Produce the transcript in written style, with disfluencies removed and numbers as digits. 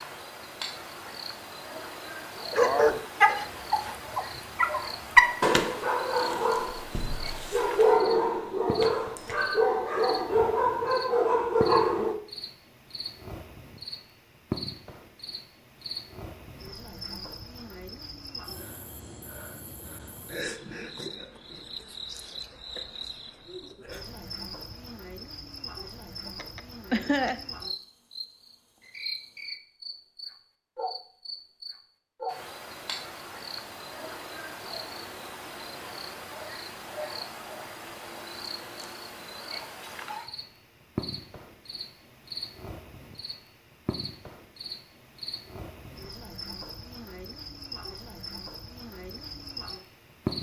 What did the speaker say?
(no speech)